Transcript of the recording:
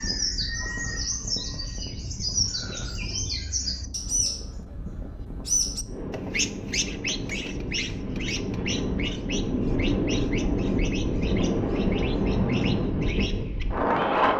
(no speech)